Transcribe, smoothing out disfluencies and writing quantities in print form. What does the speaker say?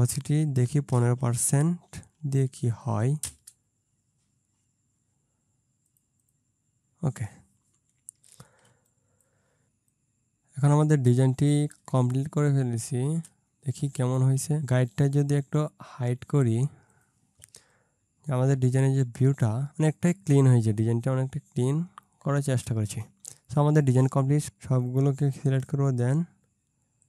Velocity দেখি 15% দিয়ে কি হয়। ওকে, এখন আমাদের ডিজাইনটি কমপ্লিট করে ফেলেছি, দেখি কেমন হয়েছে। গাইডটা যদি একটু হাইড করি, আমাদের ডিজাইনের যে ভিউটা অনেকটাই ক্লিন হয়েছে, ডিজাইনটা অনেকটা ক্লিন করার চেষ্টা করেছি। সো আমাদের ডিজাইন কমপ্লিট, সবগুলোকে সিলেক্ট করবো, দেন